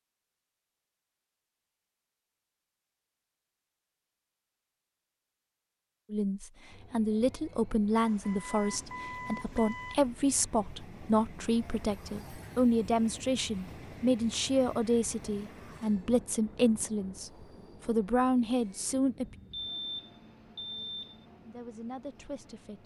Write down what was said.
And the little open lands in the forest, and upon every spot not tree protected, only a demonstration made in sheer audacity and blitzen insolence, for the brown head soon appeared. There was another twist of it